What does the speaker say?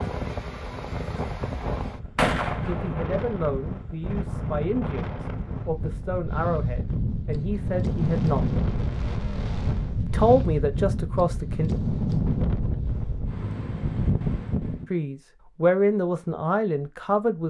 If he had ever known the use by Indians of the stone arrowhead, and he said he had not. He told me that just across the trees, wherein there was an island covered with